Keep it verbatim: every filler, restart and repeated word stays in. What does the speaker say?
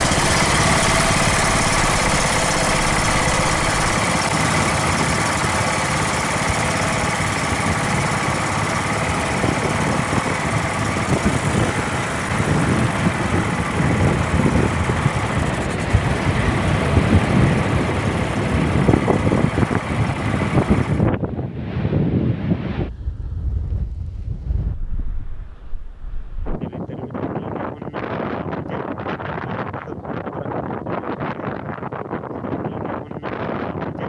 (no speech)